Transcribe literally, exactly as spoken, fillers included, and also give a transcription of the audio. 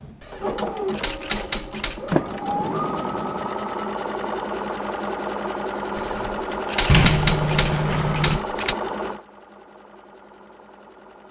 (no speech)